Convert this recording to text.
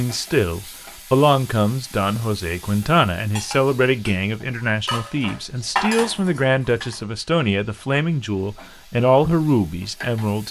still, along comes Don Jose Quintana and his celebrated gang of international thieves, and steals from the Grand Duchess of Estonia the flaming jewel and all her rubies, emeralds,